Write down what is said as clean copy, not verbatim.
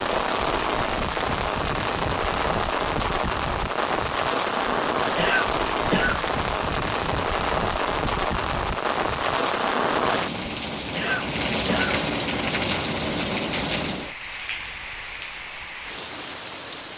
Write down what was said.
(no speech)